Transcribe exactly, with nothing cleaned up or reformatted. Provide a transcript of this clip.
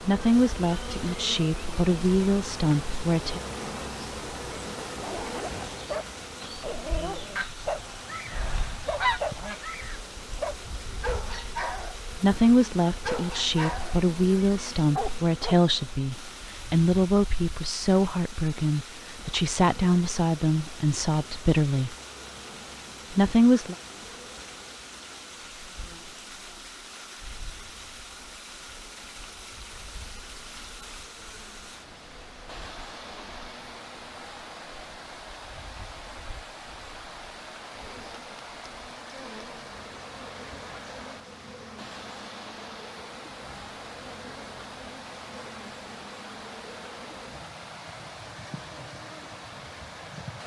Nothing was left to each sheep but a wee little stump where it took. Nothing was left to each sheep but a wee little stump where a tail should be, and Little Bo Peep was so heartbroken that she sat down beside them and sobbed bitterly. Nothing was left.